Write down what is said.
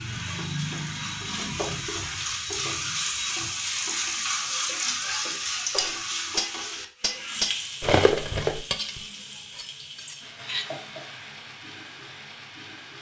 (no speech)